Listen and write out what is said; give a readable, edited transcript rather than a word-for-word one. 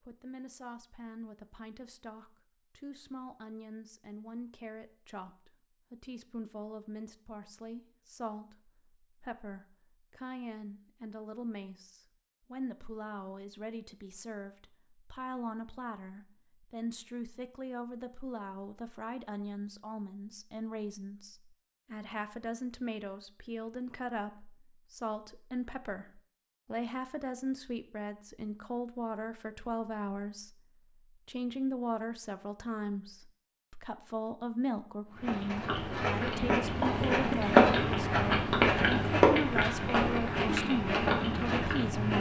Put them in a saucepan with a pint of stock, 2 small onions and 1 carrot chopped, a teaspoonful of minced parsley, salt, pepper, cayenne and a little mace. When the pullao is ready to be served, pile on a platter, then strew thickly over the pullao the fried onions, almonds and raisins. Add half a dozen tomatoes peeled and cut up, salt and pepper. Lay half a dozen sweetbreads in cold water for 12 hours, changing the water several times. A cupful of milk or cream, add a tablespoonful of butter, stir, and cook in a rice bowl or steamer until the peas are